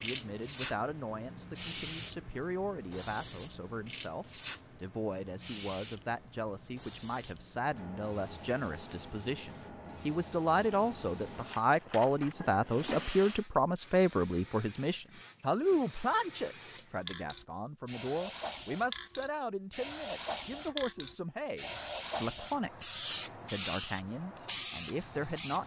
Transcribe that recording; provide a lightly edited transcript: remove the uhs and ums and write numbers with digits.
he admitted without annoyance the continued superiority of Athos over himself, devoid as he was of that jealousy which might have saddened a less generous disposition. He was delighted also that the high qualities of Athos appeared to promise favorably for his mission. "Halloo, Planchet!" cried the Gascon from the door. "We must set out in 10 minutes. Give the horses some hay." "Laconic," said D'Artagnan, and if there had not